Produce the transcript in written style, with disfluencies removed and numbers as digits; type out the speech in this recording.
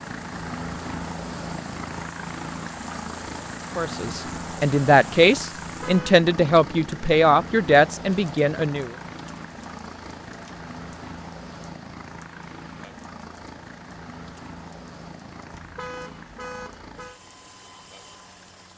Courses, and in that case, intended to help you to pay off your debts and begin anew.